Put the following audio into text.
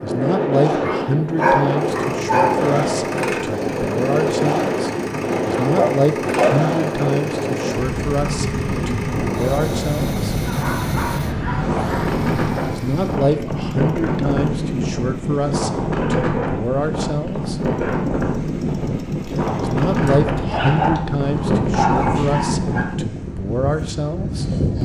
Is not life 100 times too short for us to ignore ourselves? Is not life 100 times too short for us to ignore ourselves? Is not life 100 times too short for us to ignore ourselves? Is not life 100 times too short for us to bore ourselves?